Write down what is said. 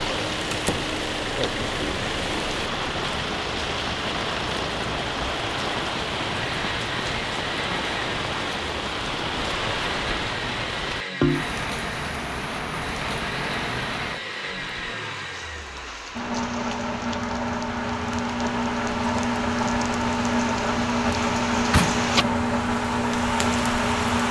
(no speech)